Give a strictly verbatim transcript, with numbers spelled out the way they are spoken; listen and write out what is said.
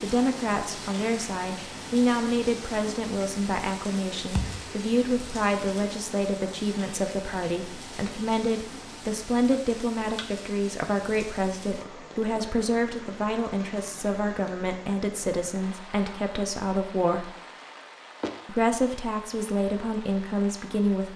The Democrats, on their side, renominated President Wilson by acclamation, reviewed with pride the legislative achievements of the party, and commended the splendid diplomatic victories of our great President, who has preserved the vital interests of our government and its citizens, and kept us out of war. Progressive tax was laid upon incomes beginning with